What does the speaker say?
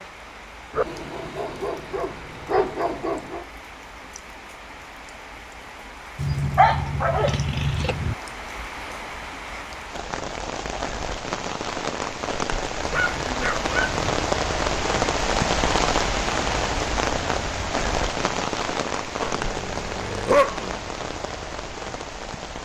(no speech)